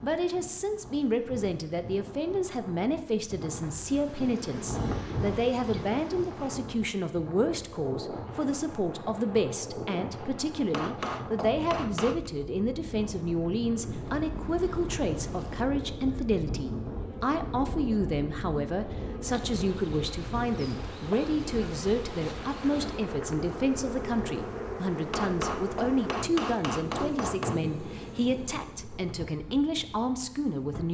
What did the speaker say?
But it has since been represented that the offenders have manifested a sincere penitence, that they have abandoned the prosecution of the worst cause for the support of the best, and, particularly, that they have exhibited in the defense of New Orleans unequivocal traits of courage and fidelity. I offer you them, however, such as you could wish to find them, ready to exert their utmost efforts in defense of the country. 100 tons, with only 2 guns and 26 men, he attacked and took an English armed schooner with a